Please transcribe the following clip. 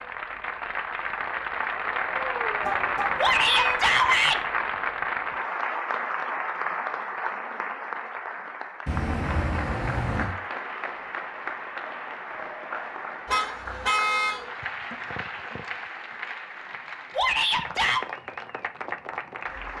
What are you doing? What are you doing?